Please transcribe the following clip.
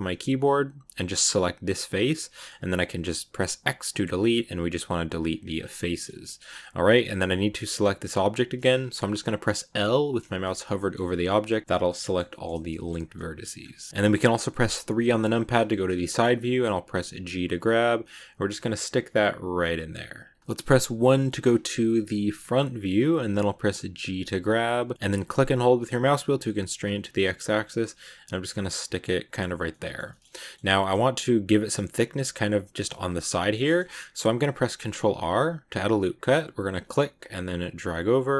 my keyboard and just select this face, and then I can just press X to delete, and we just want to delete the faces. All right, and then I need to select this object again, so I'm just going to press L with my mouse hovered over the object. That'll select all the linked vertices. And then we can also press 3 on the numpad to go to the side view, and I'll press G to grab. We're just going to stick that right in there. Let's press 1 to go to the front view, and then I'll press G to grab, and then click and hold with your mouse wheel to constrain to the X-axis, and I'm just going to stick it kind of right there. Now I want to give it some thickness kind of just on the side here, so I'm going to press Ctrl R to add a loop cut. We're going to click and then drag over.